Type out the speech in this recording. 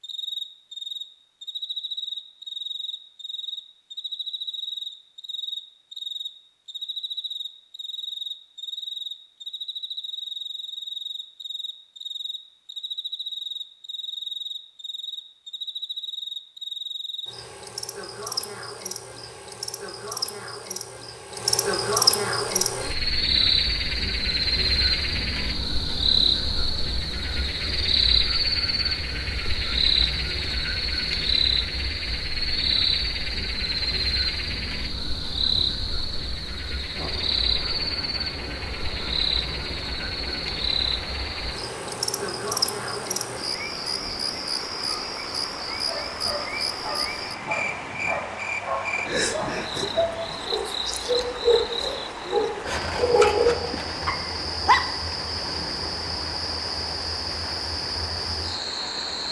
(no speech)